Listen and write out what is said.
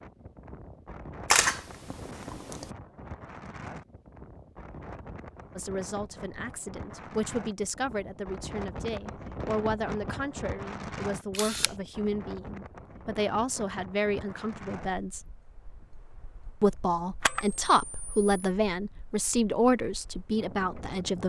Was the result of an accident, which would be discovered at the return of day, or whether, on the contrary, it was the work of a human being. But they also had very uncomfortable beds. With Ball and Top, who led the van, received orders to beat about the edge of the